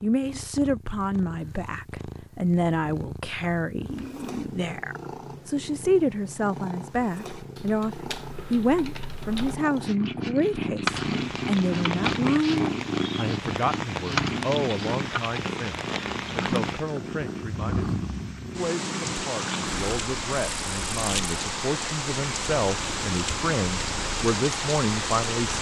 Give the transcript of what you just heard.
You may sit upon my back, and then I will carry you there." So she seated herself on his back, and off he went from his house in great haste, and they were not long. I had forgotten the word, a long time since, until Colonel Trench reminded me. Ways in the park rolled regret in his mind that the fortunes of himself and his friends were this morning finally